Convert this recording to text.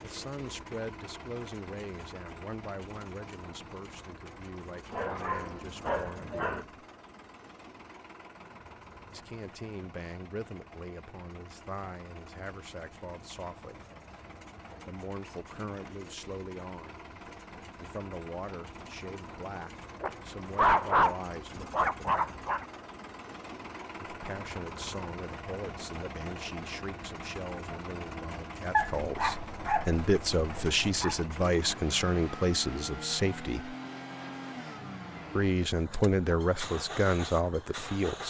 The sun spread disclosing rays, and one by one regiments burst into view like young men just born of the earth. His canteen banged rhythmically upon his thigh, and his haversack bobbed softly. The mournful current moved slowly on, and from the water, shaded black, some white bubble eyes looked at the back. With passionate song of bullets and the banshee shrieks of shells and little wild catcalls, and bits of facetious advice concerning places of safety, breeze and pointed their restless guns out at the fields.